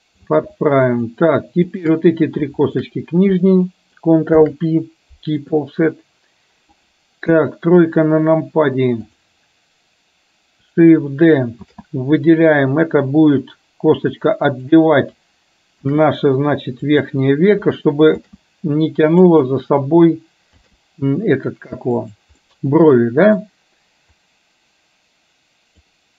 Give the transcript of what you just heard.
Подправим. Так, теперь вот эти три косточки к нижней. Ctrl-P, Keep Offset. Так, тройка на нампаде. Shift-D. Выделяем. Это будет косточка отбивать наше, значит, верхнее веко, чтобы не тянуло за собой этот, как его, брови, да?